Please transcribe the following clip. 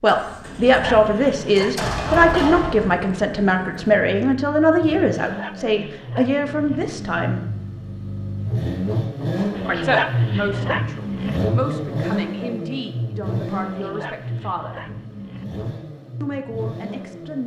Well, the upshot of this is that I could not give my consent to Margaret's marrying until another year is out, say, a year from this time. Quite so. Most natural. Most becoming, indeed, on the part of your respected father. You may call an extra